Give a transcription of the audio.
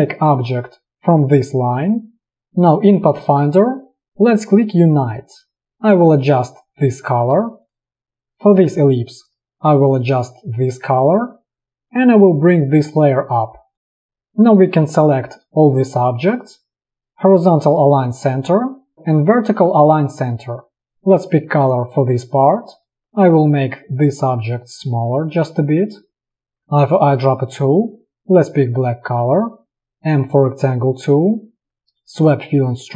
make object from this line. Now in Pathfinder, let's click Unite. I will adjust this color. For this ellipse, I will adjust this color, and I will bring this layer up. Now we can select all these objects, horizontal align center and vertical align center. Let's pick color for this part. I will make this object smaller just a bit. For eyedropper tool, let's pick black color. M for rectangle tool, swap fill and stroke.